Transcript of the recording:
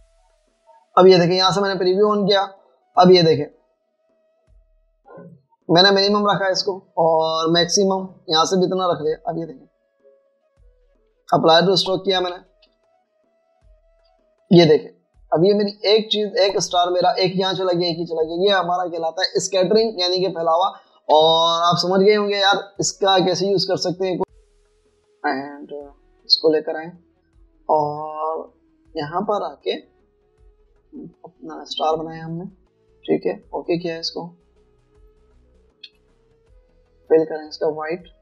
अब ये देखें, यहां से मैंने प्रीव्यू ऑन किया, अब ये देखें मैंने मिनिमम रखा है इसको और मैक्सिमम यहां से भी इतना रख लिया। अब ये देखें अप्लाई टू स्टॉक किया मैंने, ये देखें अब ये मेरी एक चीज, एक स्टार मेरा एक यहाँ चला गया, एक ही चला गया। ये हमारा कहलाता है स्कैटरिंग यानी कि फैलावा। और आप समझ गए होंगे यार इसका कैसे यूज कर सकते हैं। एंड इसको लेकर आए और यहाँ पर आके अपना स्टार बनाया हमने, ठीक है, ओके किया इसको, फिल करें इसका वाइट।